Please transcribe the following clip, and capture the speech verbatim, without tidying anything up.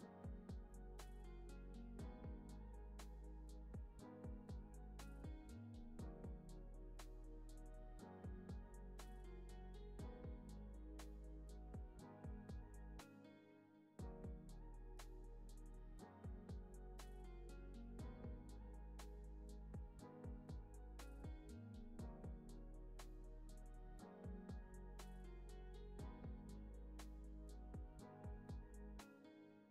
(no speech)